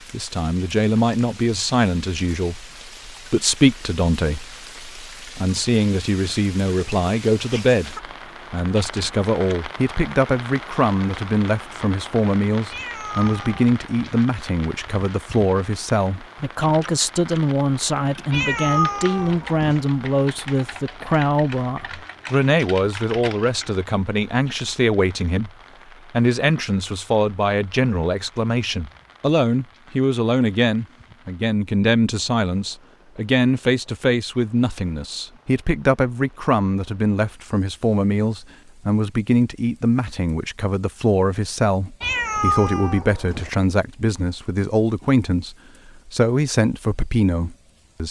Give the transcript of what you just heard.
This time the jailer might not be as silent as usual, but speak to Dante, and seeing that he received no reply, go to the bed, and thus discover all. He had picked up every crumb that had been left from his former meals, and was beginning to eat the matting which covered the floor of his cell. The Kalka stood on one side and began dealing random blows with the crowbar. René was, with all the rest of the company, anxiously awaiting him, and his entrance was followed by a general exclamation. Alone, he was alone again condemned to silence, again face to face with nothingness. He had picked up every crumb that had been left from his former meals, and was beginning to eat the matting which covered the floor of his cell. He thought it would be better to transact business with his old acquaintance, so he sent for Peppino.